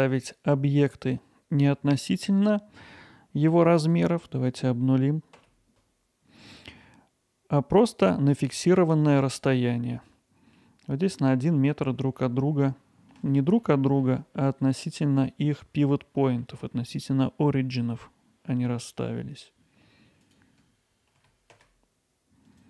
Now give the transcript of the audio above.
ставить объекты не относительно его размеров. Давайте обнулим. А просто на фиксированное расстояние. Вот здесь на 1 метр друг от друга. Не друг от друга, а относительно их пивот-поинтов, относительно ориджинов они расставились.